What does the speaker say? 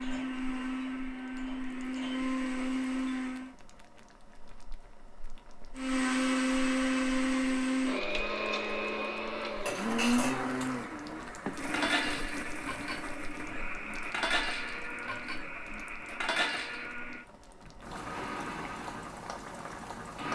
(no speech)